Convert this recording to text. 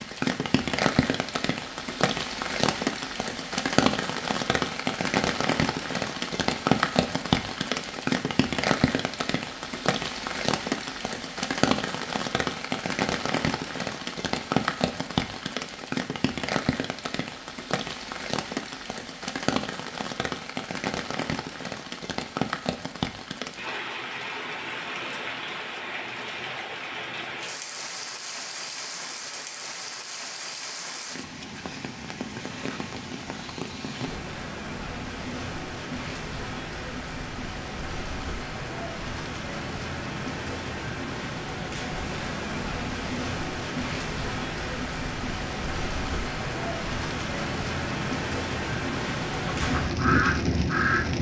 (no speech)